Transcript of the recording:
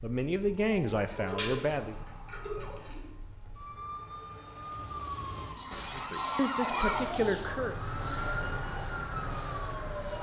But many of the gangs I found were badly. There's this particular curve.